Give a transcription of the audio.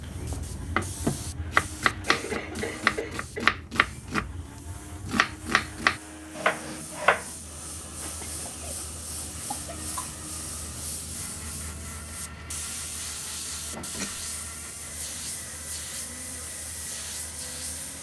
(no speech)